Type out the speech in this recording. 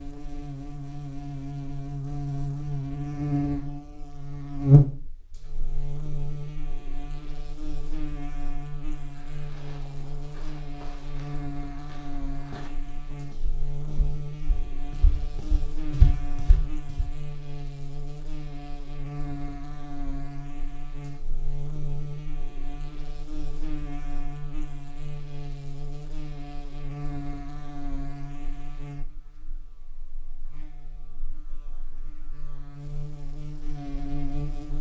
(no speech)